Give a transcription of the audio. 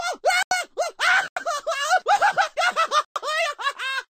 (no speech)